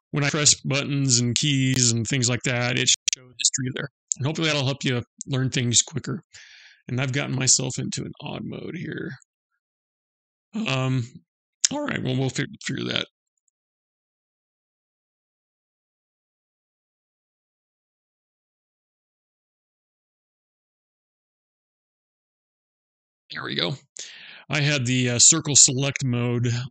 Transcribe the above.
when I press buttons and keys and things like that, it shows history there. And hopefully that'll help you learn things quicker. And I've gotten myself into an odd mode here. All right, well, we'll figure that. There we go. I had the circle select mode